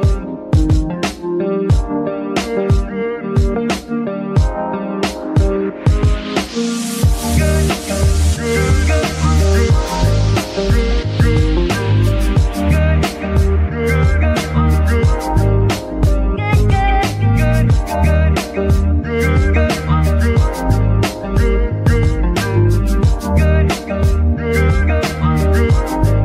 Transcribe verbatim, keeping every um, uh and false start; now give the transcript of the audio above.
(no speech)